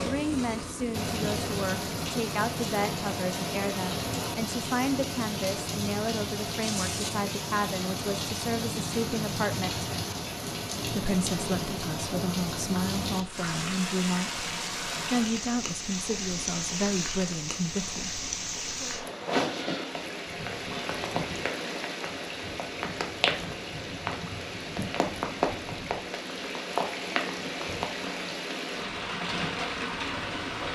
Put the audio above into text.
Ring meant soon to go to work, to take out the bed covers and air them, and to find the canvas and nail it over the framework beside the cabin, which was to serve as a sleeping apartment. The princess looked at us with a half smile, half frown, and remarked, "Now you doubtless consider yourselves very brilliant and witty."